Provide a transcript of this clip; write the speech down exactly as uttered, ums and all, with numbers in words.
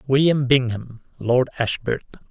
William Bingham, Lord Ashburton.